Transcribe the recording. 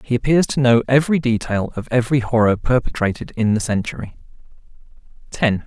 He appears to know every detail of every horror perpetrated in the century. 10.